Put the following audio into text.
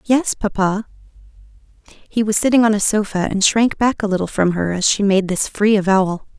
"Yes, Papa." He was sitting on a sofa and shrank back a little from her as she made this free avowal.